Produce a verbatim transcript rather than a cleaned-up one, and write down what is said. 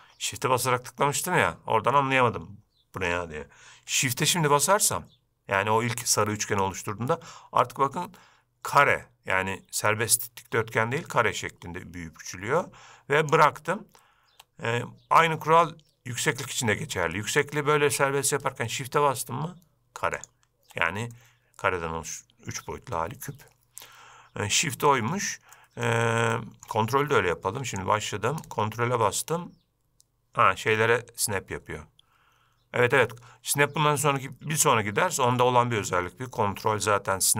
Shift'e basarak tıklamıştım ya. Oradan anlayamadım. Bu ne ya diye. Shift'e şimdi basarsam, yani o ilk sarı üçgeni oluşturduğunda artık bakın kare, yani serbest dikdörtgen değil kare şeklinde büyüyüp küçülüyor. Ve bıraktım. Ee, aynı kural yükseklik için de geçerli. Yüksekliği böyle serbest yaparken shift'e bastım mı kare. Yani kareden oluş üç boyutlu hali küp. Ee, shift oymuş. Ee, kontrolü de öyle yapalım. Şimdi başladım. Kontrole bastım. Ha, şeylere snap yapıyor. Evet evet. Snap bundan sonraki bir sonraki ders. Onda olan bir özellik. Bir kontrol zaten snap.